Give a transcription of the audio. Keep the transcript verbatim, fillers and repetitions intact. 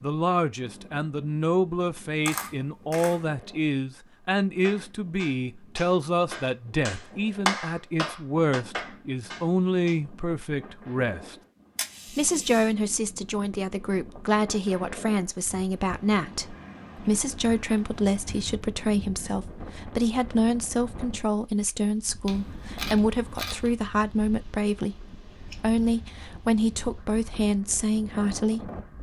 the largest and the nobler faith in all that is and is to be, tells us that death, even at its worst, is only perfect rest. Missus Joe and her sister joined the other group, glad to hear what Franz was saying about Nat. Missus Joe trembled lest he should betray himself, but he had learned self-control in a stern school, and would have got through the hard moment bravely. Only, when he took both hands, saying heartily,